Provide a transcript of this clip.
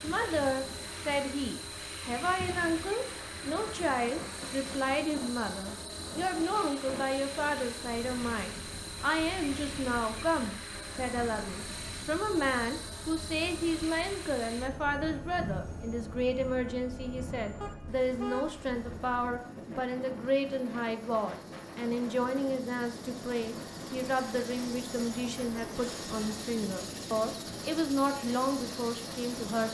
"Mother," said he, "have I an uncle?" "No, child," replied his mother. "You have no uncle by your father's side or mine." "I am just now come," said Aladdin, "from a man who says he is my uncle and my father's brother. In this great emergency," he said, "there is no strength or power but in the great and high God." And in joining his hands to pray, he rubbed the ring which the magician had put on his finger. For it was not long before she came to her